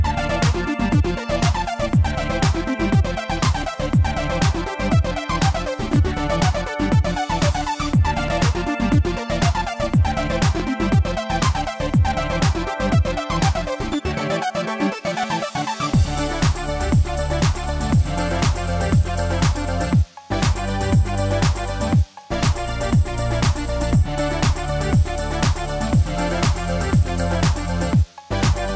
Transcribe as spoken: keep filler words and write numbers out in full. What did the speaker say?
(no speech)